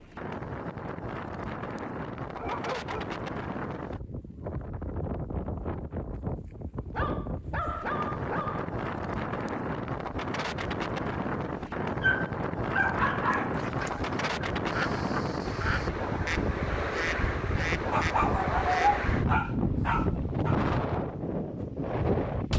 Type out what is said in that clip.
(no speech)